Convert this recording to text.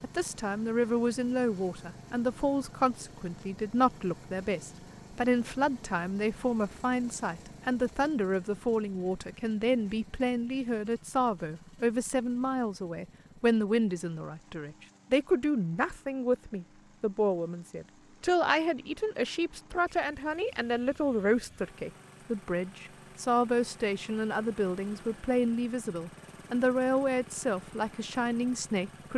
At this time the river was in low water, and the falls consequently did not look their best, but in flood time they form a fine sight, and the thunder of the falling water can then be plainly heard at Tsavo, over 7 miles away, when the wind is in the right direction. They could do nothing with me, the Boer woman said, till I had eaten a sheep's trotter and honey and a little roaster cake. The bridge, Tsavo station and other buildings were plainly visible, and the railway itself, like a shining snake, could